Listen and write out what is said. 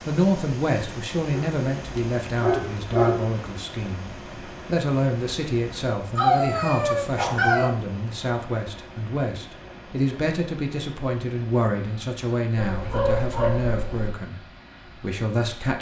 The North and West were surely never meant to be left out of his diabolical scheme, let alone the city itself and the very heart of fashionable London in the south-west and west. It is better to be disappointed and worried in such a way now than to have her nerve broken. We shall thus catch